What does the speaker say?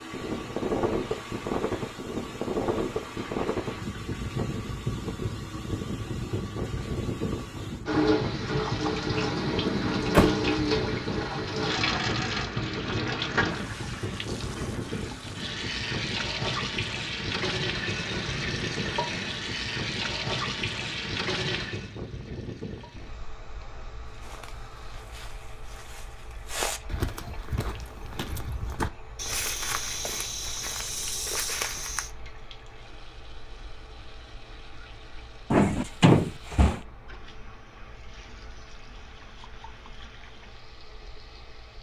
(no speech)